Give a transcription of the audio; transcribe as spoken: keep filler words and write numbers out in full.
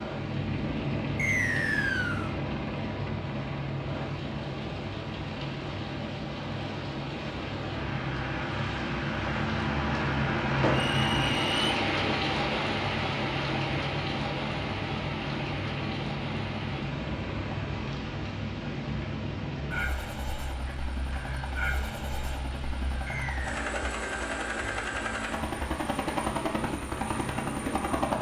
(no speech)